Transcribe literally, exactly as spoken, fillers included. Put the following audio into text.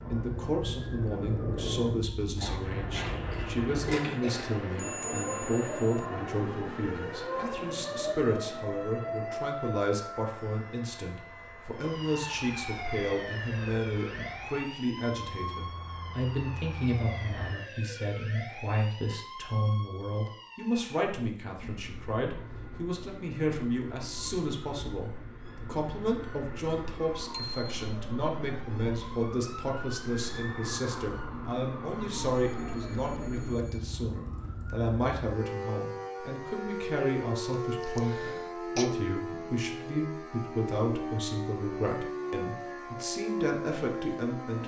In the course of the morning which saw this business arranged, she visited Miss Tilney, and poured forth her joyful feelings. Catherine's spirits, however, were tranquillized but for an instant, for Elinor's cheeks were pale, and her manner greatly agitated. "I have been thinking about the matter," he said, in the quietest tone in the world. "You must write to me, Catherine," she cried. "You must let me hear from you as soon as possible." The compliment of John Thorpe's affection did not make amends for this thoughtlessness in his sister. "I am only sorry it was not recollected sooner, that I might have written home; and could we carry our selfish point with you, we should leave it without a single regret." It seemed an effort to M. and